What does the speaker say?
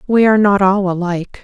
We are not all alike.